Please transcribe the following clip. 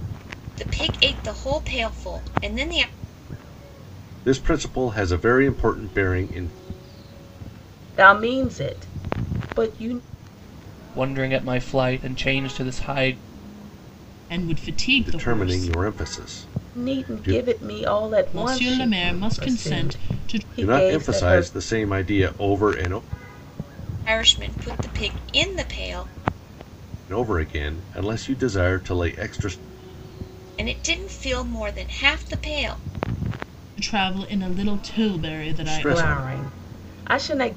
The pig ate the whole pailful, and then the... This principle has a very important bearing in... Thou means it, but you... Wondering at my flight and change to this high... And would fatigue the horse. Determining your emphasis. Needn't give it me all at once. Monsieur le Maire must consent to... Do not emphasize the same idea over and over. Irishman put the pig in the pail. And over again, unless you desire to lay extra... And it didn't fill more than half the pail. To travel in a little tilbury that I... I should not...